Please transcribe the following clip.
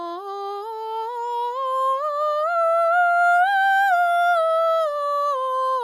(no speech)